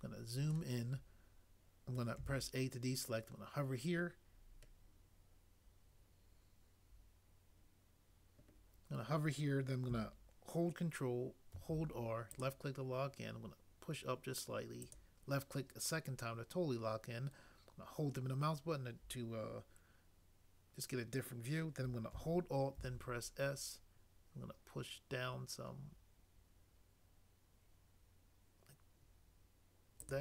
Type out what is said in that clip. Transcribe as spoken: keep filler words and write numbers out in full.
I'm going to zoom in. I'm going to press A to deselect. I'm going to hover here. I'm going to hover here. Then I'm going to hold Control, hold R, left click to lock in. I'm going to push up just slightly. Left click a second time to totally lock in. I'm going to hold them in the mouse button to, to uh, just get a different view. Then I'm going to hold Alt, then press S. I'm going to push down some.